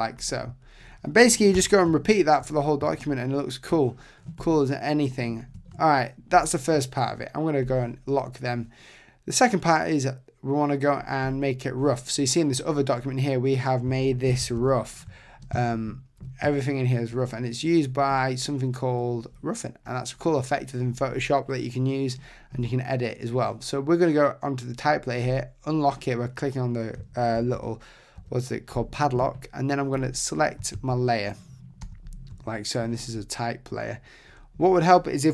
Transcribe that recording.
like so. And basically you just go and repeat that for the whole document and it looks cool as anything. Alright, that's the first part of it. I'm going to go and lock them. The second part is we want to go and make it rough. So you see in this other document here, we have made this rough. Everything in here is rough, and it's used by something called roughing, and that's a cool effect within Photoshop that you can use and you can edit as well. So we're going to go onto the type layer here, unlock it by clicking on the little, what's it called, padlock, and then I'm going to select my layer like so, and this is a type layer. What would help is if